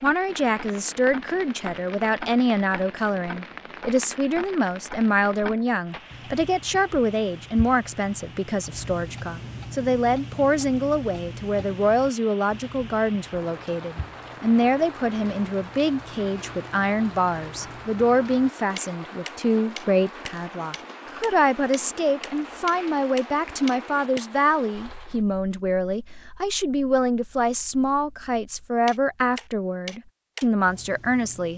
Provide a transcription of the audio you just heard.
Monterey Jack is a stirred curd cheddar without any annatto coloring. It is sweeter than most and milder when young, but it gets sharper with age and more expensive because of storage costs. So they led poor Zingle away to where the Royal Zoological Gardens were located, and there they put him into a big cage with iron bars, the door being fastened with 2 great padlocks. "Could I but escape and find my way back to my father's valley," he moaned wearily, "I should be willing to fly small kites forever afterward." The monster earnestly